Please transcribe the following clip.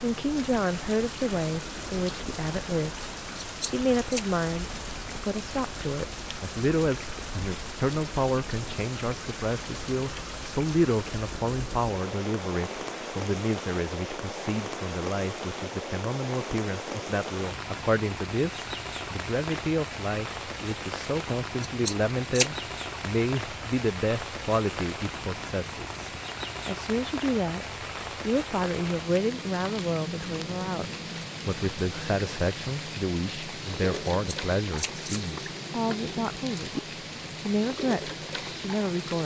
When King John heard of the way in which the Abbot lived, he made up his mind to put a stop to it. As little as an external power can change or suppress this will, so little can a foreign power deliver it from the miseries which proceed from the life which is the phenomenal appearance of that will. According to this, the brevity of life, which is so constantly lamented, may be the best quality it possesses. As soon as you do that, you will find that you have ridden round the world in 24 hours. But with the satisfaction, the wish, and therefore the pleasure cease. All is not holy. You may regret, but you never recoil.